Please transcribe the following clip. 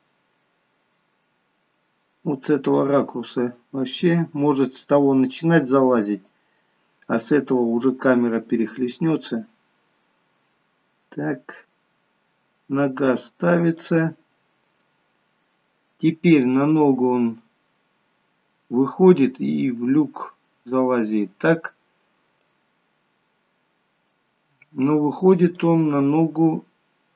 Вот с этого ракурса вообще может с того начинать залазить, а с этого уже камера перехлестнется. Так, нога ставится. Теперь на ногу он выходит и в люк залазит. Так, но выходит он на ногу